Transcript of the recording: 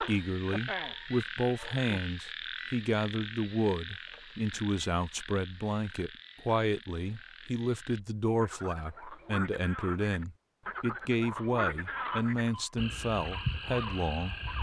Eagerly, with both hands, he gathered the wood into his outspread blanket. Quietly, he lifted the door flap and entered in. It gave way, and Manston fell headlong